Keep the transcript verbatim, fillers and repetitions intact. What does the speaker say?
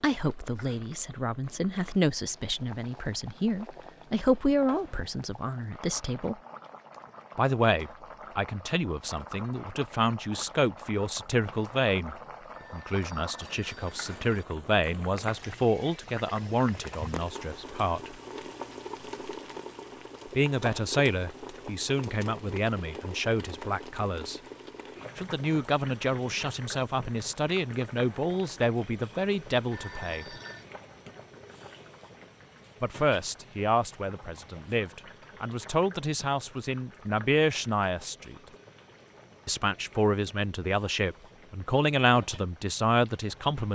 "I hope the lady," said Robinson, "hath no suspicion of any person here. I hope we are all persons of honour at this table." "By the way, I can tell you of something that would have found you scope for your satirical vein." The conclusion as to Chichikov's satirical vein was, as before, altogether unwarranted on Nozdrev's part. Being a better sailor, he soon came up with the enemy and showed his black colours. "Should the new Governor-General shut himself up in his study and give no balls, there will be the very devil to pay." But first he asked where the President lived, and was told that his house was in Nabierschnaya Street. He dispatched four of his men to the other ship, and calling aloud to them, desired that his complement